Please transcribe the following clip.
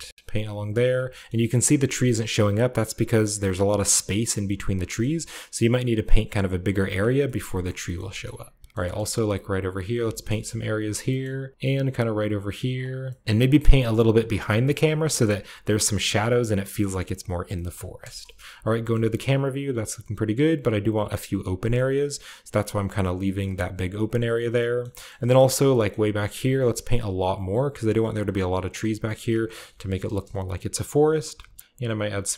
paint along there, and you can see the tree isn't showing up. That's because there's a lot of space in between the trees, so you might need to paint kind of a bigger area before the tree will show up. All right, also like right over here, let's paint some areas here and kind of right over here, and maybe paint a little bit behind the camera so that there's some shadows and it feels like it's more in the forest. All right, go into the camera view, that's looking pretty good, but I do want a few open areas, so that's why I'm kind of leaving that big open area there. And then also like way back here, let's paint a lot more because I do want there to be a lot of trees back here to make it look more like it's a forest. And I might add some